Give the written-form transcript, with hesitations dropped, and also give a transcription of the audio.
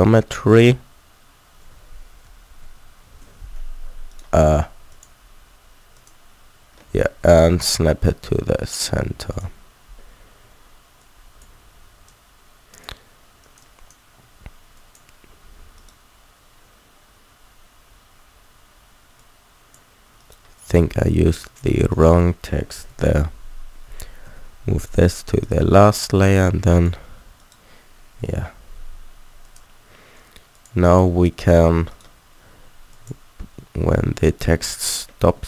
geometry, yeah, and snap it to the center. Think I used the wrong text there. Move this to the last layer and then, yeah. Now we can, when the text stops